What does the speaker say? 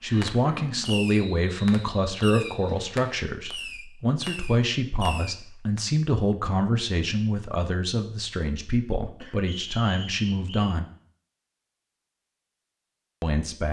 She was walking slowly away from the cluster of coral structures. Once or twice she paused and seemed to hold conversation with others of the strange people, but each time she moved on. Inspect.